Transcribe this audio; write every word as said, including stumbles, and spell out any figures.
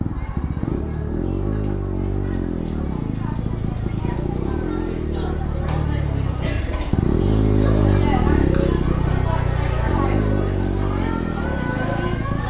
(no speech)